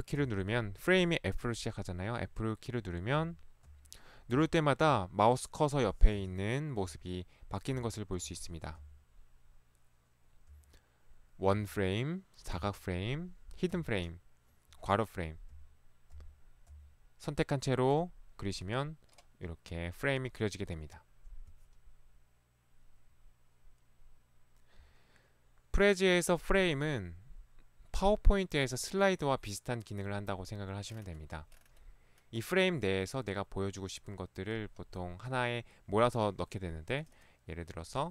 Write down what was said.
키를 누르면 프레임이 F로 시작하잖아요. F 키를 누르면 누를 때마다 마우스 커서 옆에 있는 모습이 바뀌는 것을 볼 수 있습니다. 원 프레임, 사각 프레임, 히든 프레임, 괄호 프레임 선택한 채로 그리시면 이렇게 프레임이 그려지게 됩니다. 프레지에서 프레임은 파워포인트에서 슬라이드와 비슷한 기능을 한다고 생각을 하시면 됩니다. 이 프레임 내에서 내가 보여주고 싶은 것들을 보통 하나에 몰아서 넣게 되는데, 예를 들어서